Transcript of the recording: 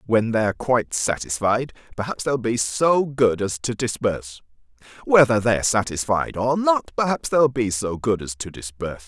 When they're quite satisfied, perhaps they'll be so good as to disperse. Whether they're satisfied or not, perhaps they'll be so good as to disperse.